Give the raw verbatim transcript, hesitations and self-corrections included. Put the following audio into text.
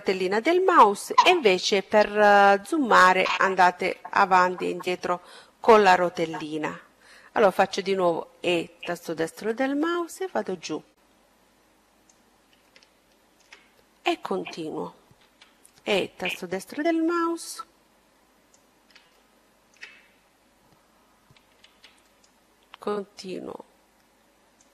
cartellina del mouse e invece per uh, zoomare andate avanti e indietro con la rotellina. Allora faccio di nuovo E, tasto destro del mouse e vado giù e continuo. E, tasto destro del mouse continuo